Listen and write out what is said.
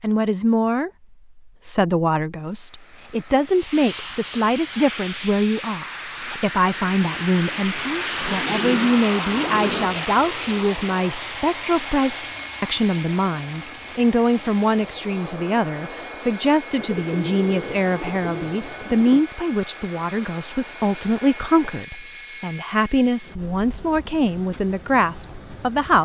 "And what is more," said the Water Ghost, "it doesn't make the slightest difference where you are. If I find that room empty, wherever you may be, I shall douse you with my spectral action of the mind, in going from one extreme to the other, suggested to the ingenious heir of Harrowby the means by which the Water Ghost was ultimately conquered, and happiness once more came within the grasp of the house